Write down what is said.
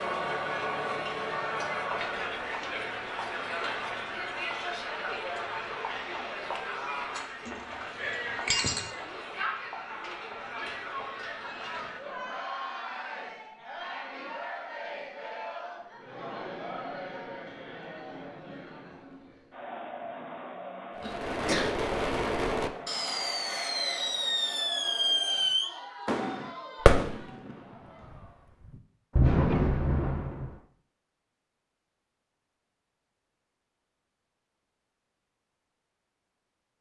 (no speech)